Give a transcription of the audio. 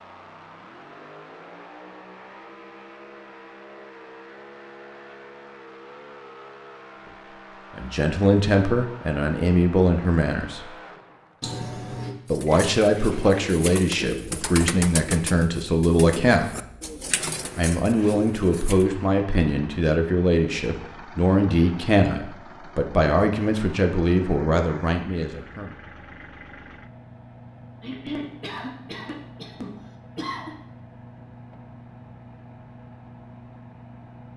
Gentle in temper and unamiable in her manners. But why should I perplex your ladyship with reasoning that can turn to so little account? I am unwilling to oppose my opinion to that of your ladyship, nor indeed can I, but by arguments which I believe will rather rank me as a hermit.